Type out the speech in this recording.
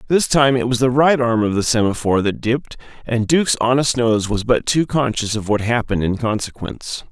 This time it was the right arm of the semaphore that dipped, and Duke's honest nose was but too conscious of what happened in consequence.